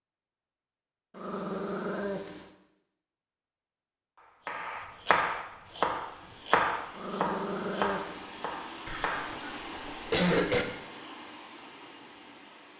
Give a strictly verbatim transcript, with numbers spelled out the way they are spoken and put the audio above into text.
(no speech)